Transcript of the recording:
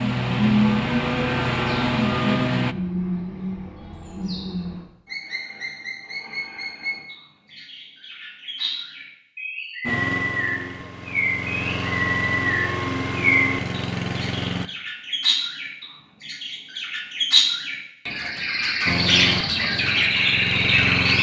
(no speech)